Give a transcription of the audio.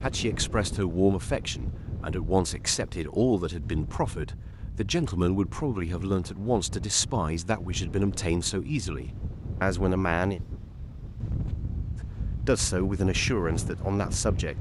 Had she expressed her warm affection and at once accepted all that had been proffered, the gentleman would probably have learnt at once to despise that which had been obtained so easily, as when a man does so with an assurance that on that subject